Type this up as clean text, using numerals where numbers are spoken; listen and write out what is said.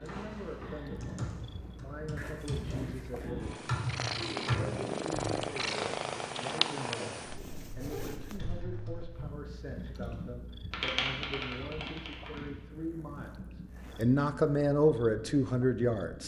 I remember a friend of mine buying a couple of cheeses that were and with a 200 horsepower sense about them that wanted to be warranted to carry 3 miles and knock a man over at 200 yards.